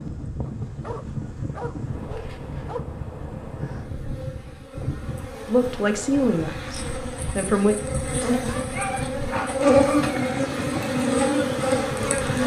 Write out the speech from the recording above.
Looked like ceiling wax. And from